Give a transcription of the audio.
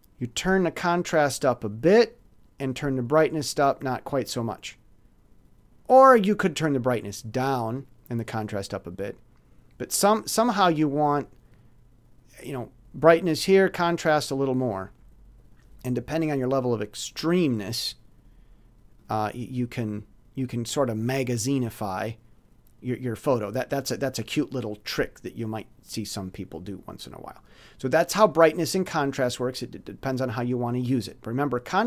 You turn the contrast up a bit and turn the brightness up not quite so much. Or you could turn the brightness down and the contrast up a bit. But somehow you want, brightness here, contrast a little more. And depending on your level of extremeness, you can sort of magazinify your photo. That's a cute little trick that you might see some people do once in a while. So that's how brightness and contrast works. It depends on how you want to use it. Remember,